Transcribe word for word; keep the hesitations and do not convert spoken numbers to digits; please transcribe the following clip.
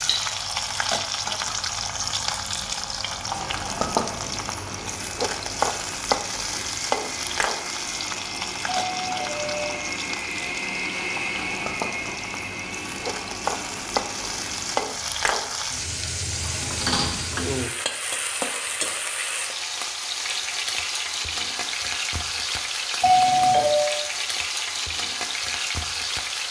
(no speech)